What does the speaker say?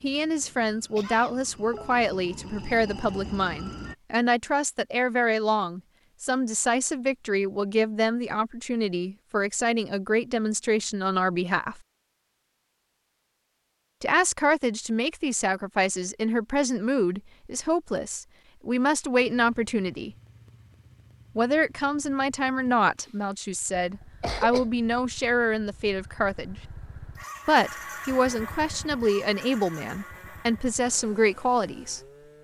He and his friends will doubtless work quietly to prepare the public mind, and I trust that ere very long, some decisive victory will give them the opportunity for exciting a great demonstration on our behalf. To ask Carthage to make these sacrifices in her present mood is hopeless. We must await an opportunity. Whether it comes in my time or not, Malchus said, I will be no sharer in the fate of Carthage. But he was unquestionably an able man, and possessed some great qualities.